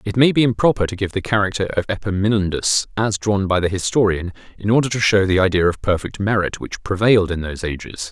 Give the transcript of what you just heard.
It may be improper to give the character of Epaminondas as drawn by the historian in order to show the idea of perfect merit which prevailed in those ages.